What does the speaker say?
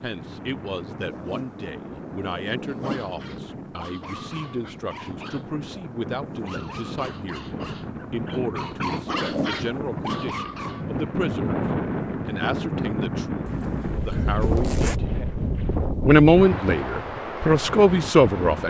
Hence it was that one day, when I entered my office, I received instructions to proceed without delay to Siberia, in order to inspect the general condition of the prisoners and ascertain the truth of the harrowing details. When a moment later, Praskovy Sovorov